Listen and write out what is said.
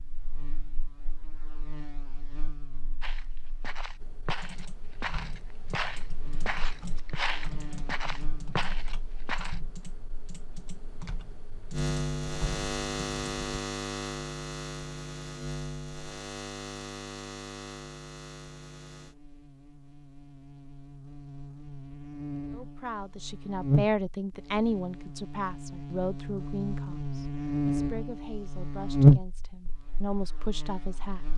Proud that she could not bear to think that anyone could surpass her, rode through a green copse. A sprig of hazel brushed against him and almost pushed off his hat.